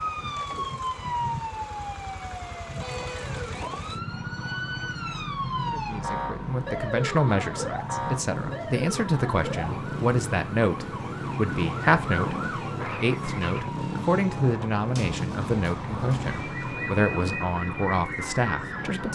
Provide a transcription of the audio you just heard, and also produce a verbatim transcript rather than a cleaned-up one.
With the conventional measure size, et cetera. The answer to the question, what is that note, would be half note, eighth note, according to the denomination of the note in question, whether it was on or off the staff.